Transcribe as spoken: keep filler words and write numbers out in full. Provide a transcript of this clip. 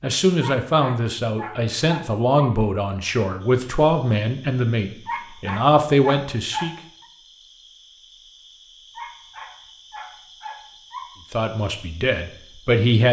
As soon as I found this out, I sent the longboat on shore with twelve men and the mate, and off they went to seek. He thought must be dead, but he had